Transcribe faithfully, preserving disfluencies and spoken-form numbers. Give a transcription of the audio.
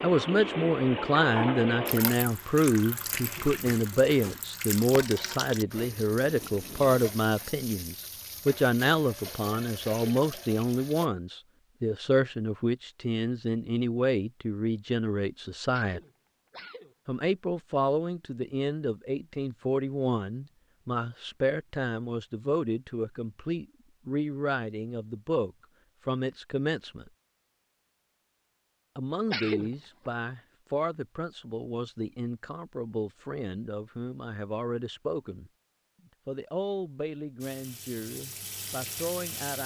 I was much more inclined than I can now prove to put in abeyance the more decidedly heretical part of my opinions, which I now look upon as almost the only ones, the assertion of which tends in any way to regenerate society. From April following to the end of eighteen forty-one, my spare time was devoted to a complete rewriting of the book from its commencement. Among these, by far the principal was the incomparable friend of whom I have already spoken. For the Old Bailey grand jury, by throwing out